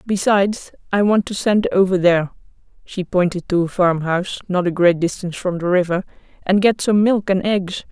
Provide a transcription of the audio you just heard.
Besides, I want to send over there." She pointed to a farmhouse, not a great distance from the river, "and get some milk and eggs.